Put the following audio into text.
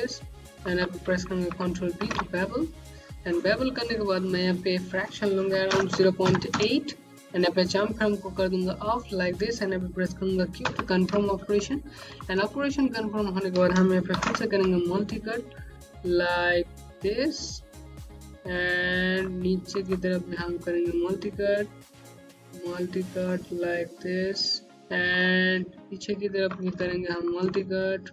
and आपको press करूँगा Ctrl B to bevel, and bevel करने के बाद मैं यहाँ पे फ्रैक्शन लूँगा अराउंड 0.8 एंड यहाँ पे जंप फ्रेम को कर दूंगा ऑफ लाइक दिस, एंड यहाँ पे प्रेस करूँगा Q to confirm operation, and operation confirm होने के बाद हम यहाँ पे फिर से करेंगे multi cut like this, and नीचे की तरफ भी हम करेंगे multi cut like this, and पीछे की तरफ भी करेंगे हम मल्टी कट